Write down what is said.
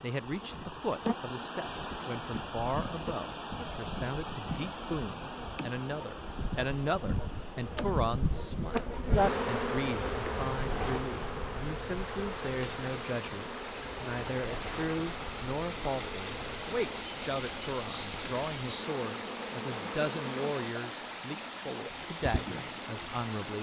They had reached the foot of the steps when from far above there sounded a deep boom, and another, and Turan smiled and breathed a sigh of relief. In the senses there is no judgment, neither a true nor a false one. "Wait!" shouted Turan, drawing his sword as a dozen warriors leaped forward. The dagger, as honorably